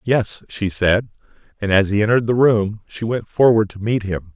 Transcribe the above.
"Yes," she said, and as he entered the room, she went forward to meet him.